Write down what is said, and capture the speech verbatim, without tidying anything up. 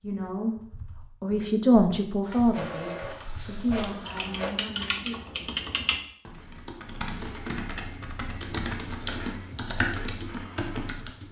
you know, or if you don't, your poor father did, because he liked playing around with kids.